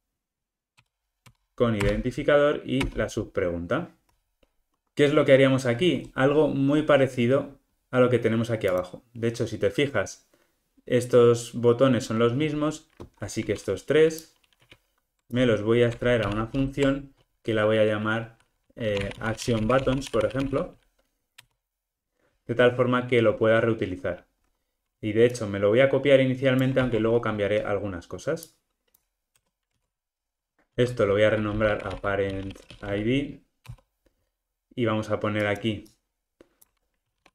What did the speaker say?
con identificador y la subpregunta. ¿Qué es lo que haríamos aquí? Algo muy parecido a lo que tenemos aquí abajo. De hecho, si te fijas, estos botones son los mismos, así que estos tres me los voy a extraer a una función que la voy a llamar action buttons, por ejemplo, de tal forma que lo pueda reutilizar. Y de hecho me lo voy a copiar inicialmente, aunque luego cambiaré algunas cosas. Esto lo voy a renombrar a parent ID y vamos a poner aquí